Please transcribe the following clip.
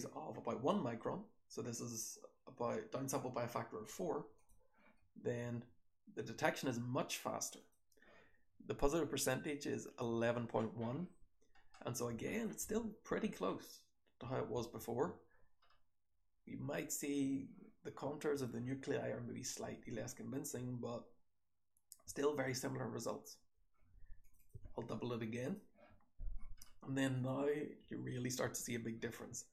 of about 1 micron, so this is about downsampled by a factor of 4, then the detection is much faster. The positive percentage is 11.1, and so again, it's still pretty close to how it was before. You might see the contours of the nuclei are maybe slightly less convincing, but still very similar results. I'll double it again. And then now you really start to see a big difference.